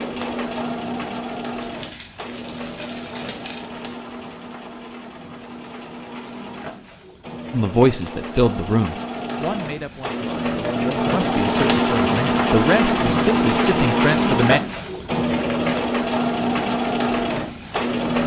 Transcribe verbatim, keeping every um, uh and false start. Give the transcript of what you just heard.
From the voices that filled the room, one made up one mind. There must be a certain sort of man. The rest were simply sifting friends for the man.